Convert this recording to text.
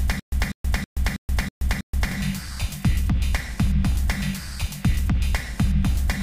(no speech)